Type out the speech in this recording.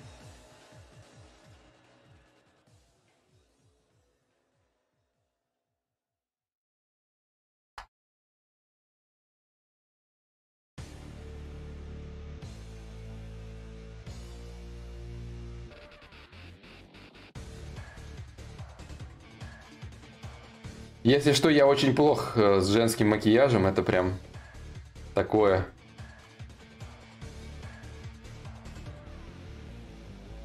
Если что, я очень плох с женским макияжем, это прям такое.